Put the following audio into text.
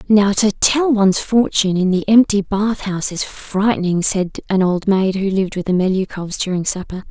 Now, to tell one's fortune in the empty bathhouse is frightening, said an old maid who lived with the Melyukovs during supper.